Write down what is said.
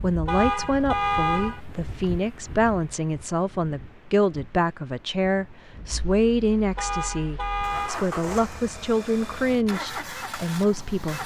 When the lights went up fully, the phoenix, balancing itself on the gilded back of a chair, swayed in ecstasy. It's where the luckless children cringed, and most people